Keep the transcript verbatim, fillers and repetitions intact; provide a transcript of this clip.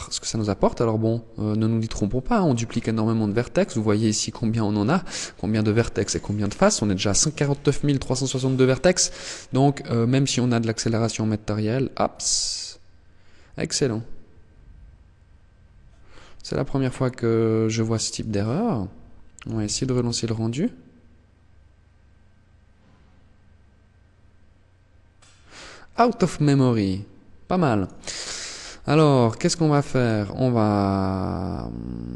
ce que ça nous apporte. Alors bon, euh, ne nous y trompons pas, on duplique énormément de vertex, vous voyez ici combien on en a, combien de vertex et combien de faces, on est déjà à cent quarante-neuf mille trois cent soixante-deux vertex, donc euh, même si on a de l'accélération matérielle, hop, excellent. C'est la première fois que je vois ce type d'erreur. On va essayer de relancer le rendu. Out of memory, pas mal. Alors, qu'est-ce qu'on va faire? On va